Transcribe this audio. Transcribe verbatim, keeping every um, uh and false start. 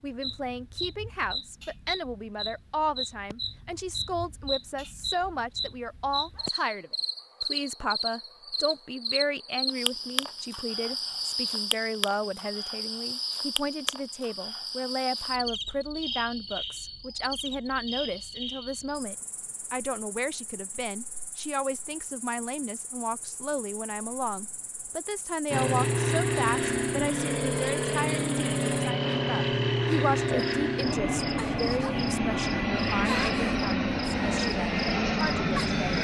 We've been playing Keeping House, but Enna will be mother all the time, and she scolds and whips us so much that we are all tired of it. Please, Papa, don't be very angry with me, she pleaded, speaking very low and hesitatingly. He pointed to the table, where lay a pile of prettily bound books, which Elsie had not noticed until this moment. I don't know where she could have been. She always thinks of my lameness and walks slowly when I am along. But this time they all walked so fast that I seemed to be very tired indeed as I came up. He watched with deep interest the varying expression of her fine open countenance as she read. Hard to get today.